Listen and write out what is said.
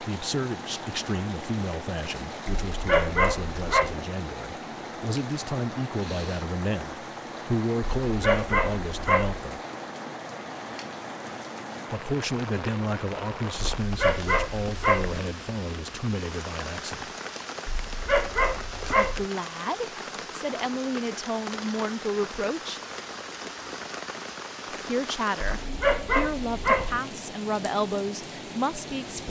The absurd extreme of female fashion, which was to wear muslin dresses in January, was at this time equaled by that of the men, who wore clothes enough in August to melt them. But fortunately, the dim lack of awkward suspense into which all four had fallen was terminated by an accident. "Glad?" said Emily in a tone of mournful reproach. Here chatter, here love to pass and rub elbows, must be explained.